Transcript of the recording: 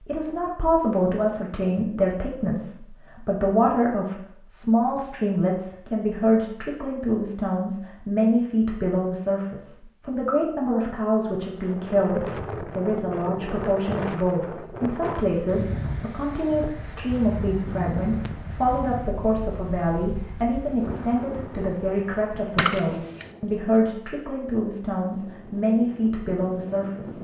It is not possible to ascertain their thickness, but the water of small streamlets can be heard trickling through the stones many feet below the surface. From the great number of cows which have been killed, there is a large proportion of bulls. In some places a continuous stream of these fragments followed up the course of a valley and even extended to the very crest of the hill, can be heard trickling through the stones many feet below the surface.